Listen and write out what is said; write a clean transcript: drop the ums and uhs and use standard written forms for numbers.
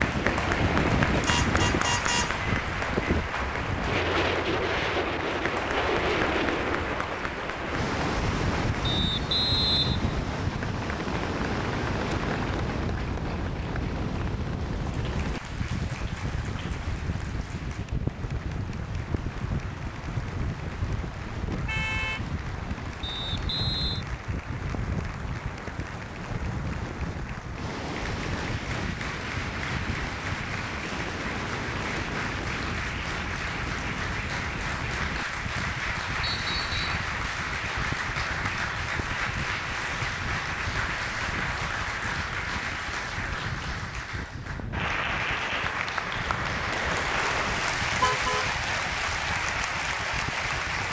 (no speech)